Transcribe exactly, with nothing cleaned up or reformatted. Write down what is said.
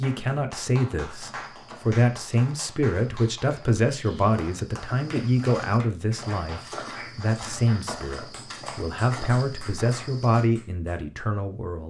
Ye cannot say this. For that same Spirit which doth possess your bodies at the time that ye go out of this life, that same Spirit will have power to possess your body in that eternal world.